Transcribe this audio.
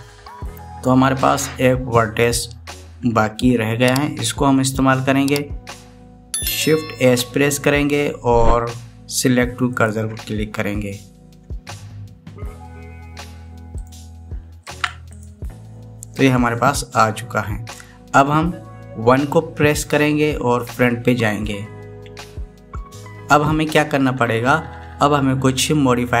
तो हमारे पास एक वर्टेक्स बाकी रह गया है, इसको हम इस्तेमाल करेंगे। शिफ्ट एस प्रेस करेंगे और सिलेक्ट टू कर्सर को क्लिक करेंगे। तो ये हमारे पास आ चुका है। अब हम 1 को प्रेस करेंगे और फ्रंट पे जाएंगे। अब हमें क्या करना पड़ेगा, अब हमें कुछ मॉडिफाई